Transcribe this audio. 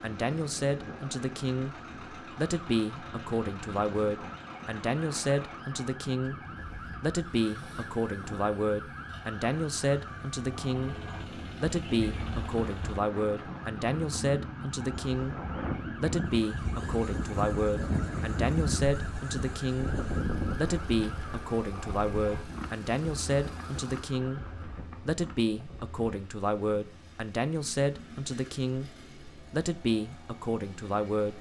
And Daniel said unto the king, Let it be according to thy word. And Daniel said unto the king, Let it be according to thy word. And Daniel said unto the king, Let it be according to thy word. And Daniel said unto the king, Let it be according to thy word. And Daniel said unto the king, Let it be according to thy word. And Daniel said unto the king, Let it be according to thy word. And Daniel said unto the king, Let it be according to thy word.